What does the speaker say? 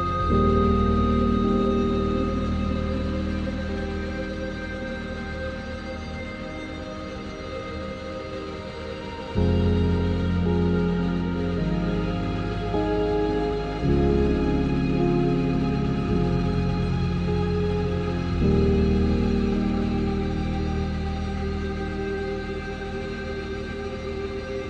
(no speech)